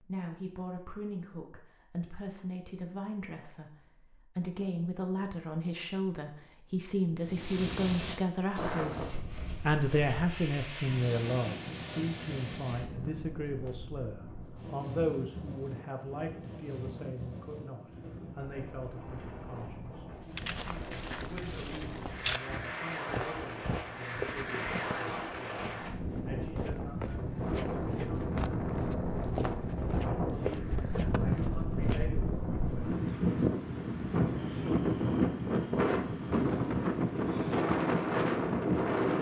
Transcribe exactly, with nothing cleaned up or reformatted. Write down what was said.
Now he bore a pruning hook and personated a vine-dresser, and again with a ladder on his shoulder he seemed as if he was going to gather apples. And their happiness in their love seemed to imply a disagreeable slur on those who would have liked to feel the same and could not, and they felt a prick of conscience. And she said nothing.